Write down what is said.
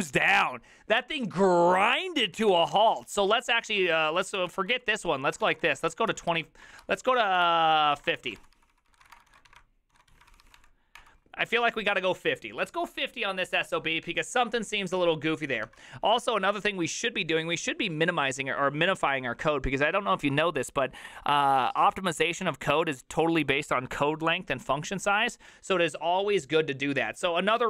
down. That thing grinded to a halt. So let's actually let's forget this one. Let's go like this. Let's go to 20. Let's go to 50. I feel like we got to go 50. Let's go 50 on this SOB because something seems a little goofy there. Also, another thing we should be doing, we should be minimizing or minifying our code because I don't know if you know this, but optimization of code is totally based on code length and function size. So it is always good to do that. So another